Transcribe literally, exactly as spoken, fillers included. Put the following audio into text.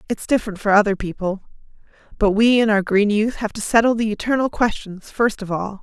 It's different for other people. But we in our green youth have to settle the eternal questions first of all.